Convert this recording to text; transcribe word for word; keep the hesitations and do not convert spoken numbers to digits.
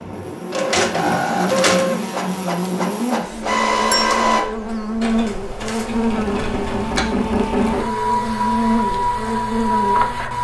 (no speech)